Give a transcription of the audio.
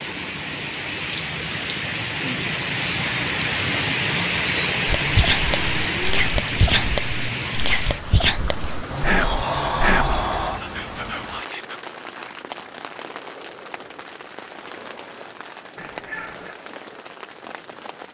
(no speech)